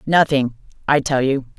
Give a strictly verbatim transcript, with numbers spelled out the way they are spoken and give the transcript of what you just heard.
Nothing, I tell you.